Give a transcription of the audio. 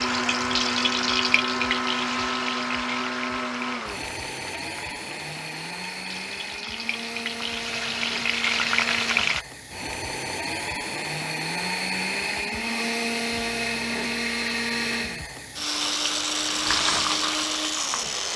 (no speech)